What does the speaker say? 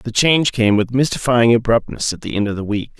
The change came with mystifying abruptness at the end of the week.